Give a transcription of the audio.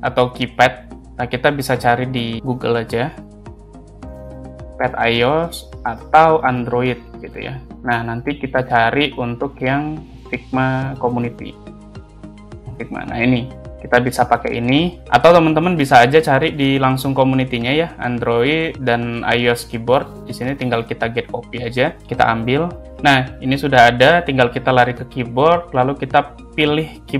atau keypad. Nah, kita bisa cari di Google aja, pad iOS atau Android gitu ya. Nah, nanti kita cari untuk yang Figma Community. Figma. Nah, ini kita bisa pakai ini, atau teman-teman bisa aja cari di langsung community-nya ya, Android dan iOS keyboard. Di sini tinggal kita get copy aja, kita ambil. Nah, ini sudah ada, tinggal kita lari ke keyboard, lalu kita pilih keyboard